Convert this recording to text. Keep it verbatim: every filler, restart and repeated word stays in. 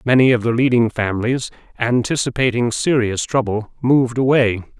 Many of the leading families, anticipating serious trouble, moved away,